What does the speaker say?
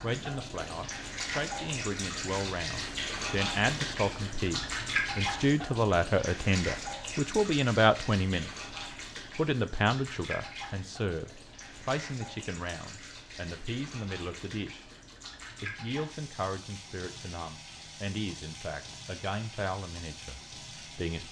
Wedge in the flour, scrape the ingredients well round, then add the stock and peas, and stew till the latter are tender, which will be in about 20 minutes. Put in the pounded sugar and serve, facing the chicken round, and the peas in the middle of the dish. It yields encouraging spirit to none, and is, in fact, a game fowl in miniature, being as